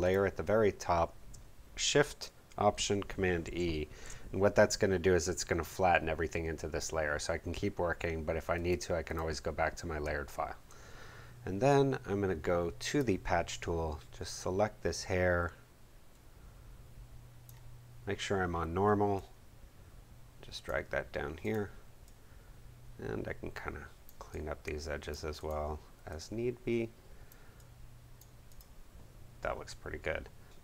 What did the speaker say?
layer at the very top, Shift, Option, Command E. And what that's going to do is it's going to flatten everything into this layer. So I can keep working, but if I need to, I can always go back to my layered file. And then I'm going to go to the patch tool, just select this hair, make sure I'm on normal, just drag that down here, and I can kind of clean up these edges as well as need be. That looks pretty good.